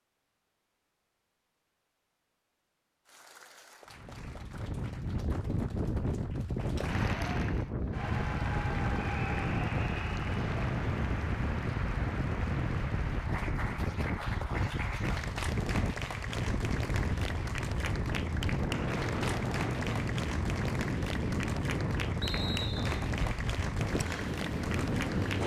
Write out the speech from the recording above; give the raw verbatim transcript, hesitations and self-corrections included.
(no speech)